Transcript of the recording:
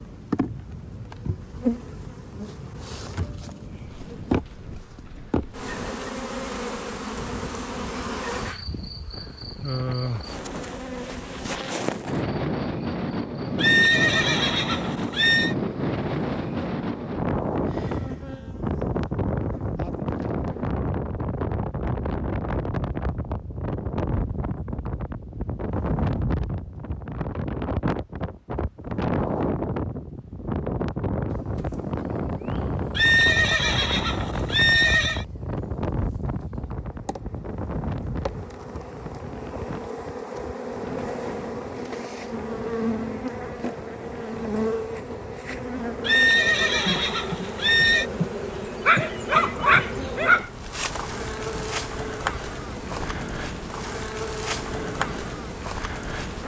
(no speech)